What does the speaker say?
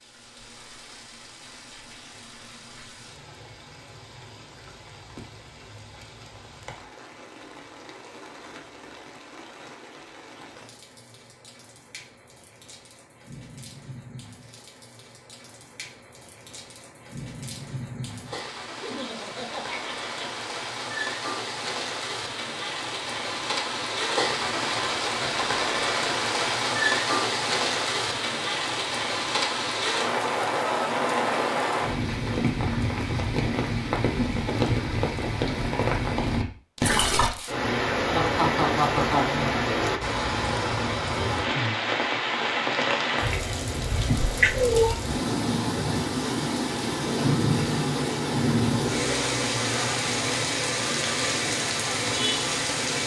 (no speech)